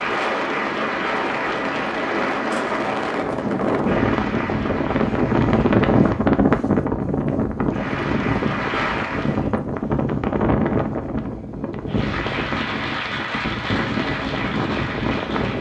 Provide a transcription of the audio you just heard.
(no speech)